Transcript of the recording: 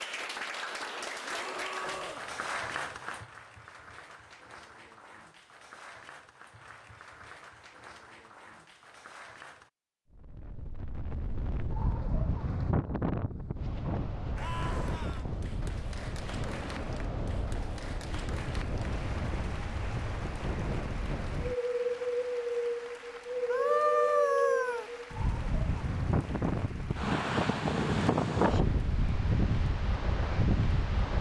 (no speech)